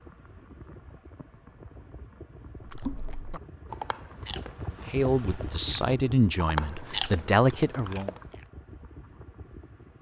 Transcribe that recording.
Hailed with decided enjoyment, the delicate aroma